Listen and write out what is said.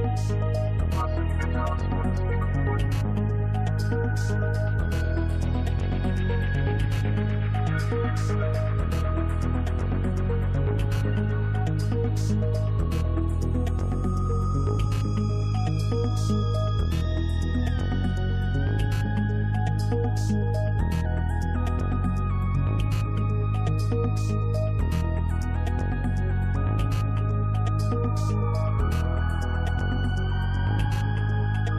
(no speech)